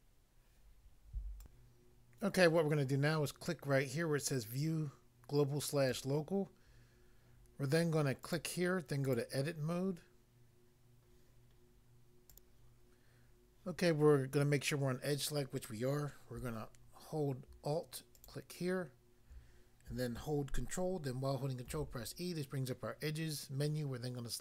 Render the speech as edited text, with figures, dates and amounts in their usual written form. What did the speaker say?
Okay, what we're going to do now is click right here where it says View Global/Local. We're then going to click here, then go to Edit Mode. Okay, we're going to make sure we're on Edge Select, which we are. We're going to hold Alt, click here, and then hold Control. Then while holding Control, press E. This brings up our Edges menu. We're then going to